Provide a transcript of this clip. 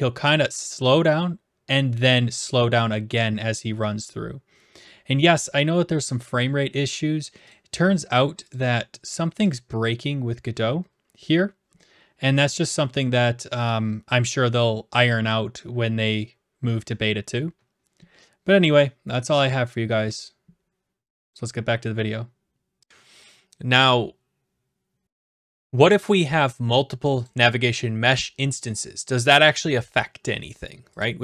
he'll kind of slow down and then slow down again as he runs through. And yes, I know that there's some frame rate issues. It turns out that something's breaking with Godot here. And that's just something that I'm sure they'll iron out when they move to beta 2. But anyway, that's all I have for you guys. So let's get back to the video. Now, what if we have multiple navigation mesh instances? Does that actually affect anything, right?